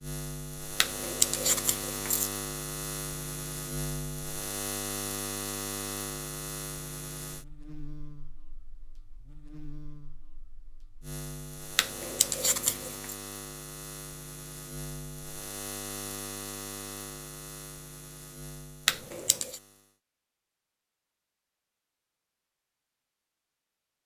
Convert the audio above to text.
(no speech)